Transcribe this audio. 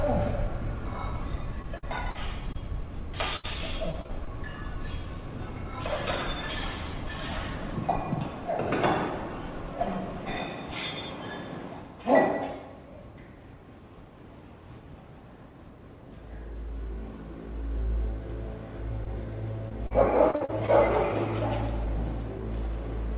(no speech)